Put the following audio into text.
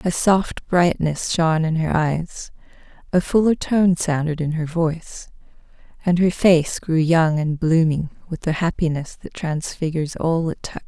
A soft brightness shone in her eyes, a fuller tone sounded in her voice, and her face grew young and blooming with the happiness that transfigures all it touched.